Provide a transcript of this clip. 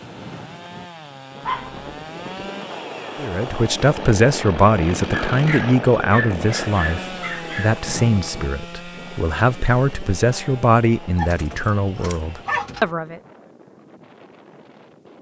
Spirit which doth possess your bodies at the time that ye go out of this life, that same Spirit will have power to possess your body in that eternal world. Of it.